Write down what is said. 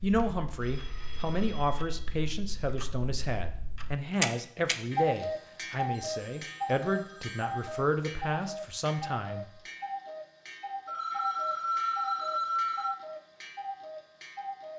You know, Humphrey, how many offers Patience Heatherstone has had, and has every day. I may say, Edward did not refer to the past for some time.